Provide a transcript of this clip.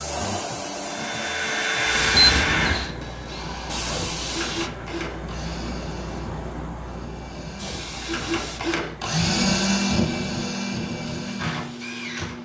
(no speech)